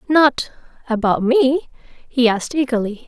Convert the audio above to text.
"Not about me?" he asked eagerly.